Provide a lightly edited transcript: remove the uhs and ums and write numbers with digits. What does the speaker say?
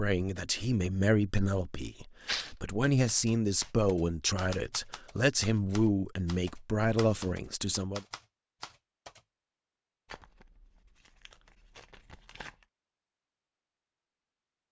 praying that he may marry Penelope. But when he has seen this bow and tried it, let him woo and make bridal offerings to someone.